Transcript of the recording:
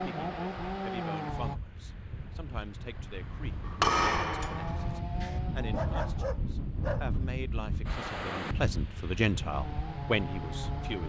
Heavy-boned farmers sometimes take to their creek and in pastures have made life excessively unpleasant for the Gentile when he was few